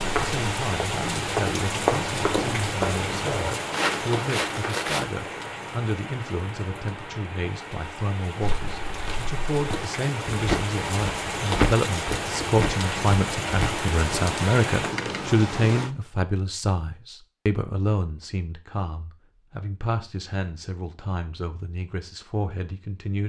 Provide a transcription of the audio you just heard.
same time, to admit that a stagger under the influence of a temperature raised by thermal waters, which affords the same conditions of life and development as the scorching climates of Africa and South America, should attain a fabulous size. Weber alone seemed calm. Having passed his hand several times over the negress's forehead, he continued,